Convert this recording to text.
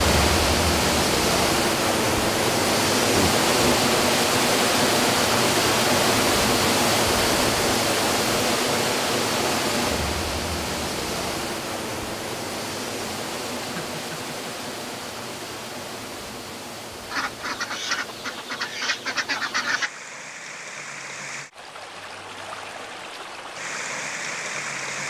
(no speech)